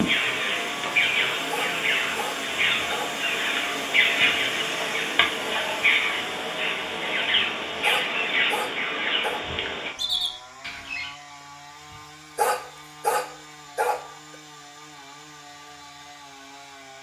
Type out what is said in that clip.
(no speech)